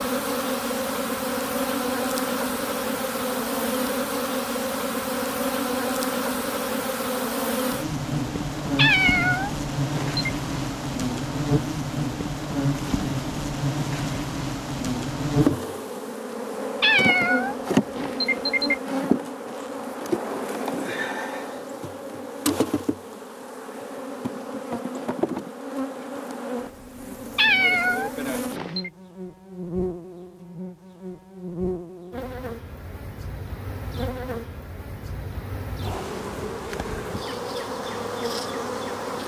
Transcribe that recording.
(no speech)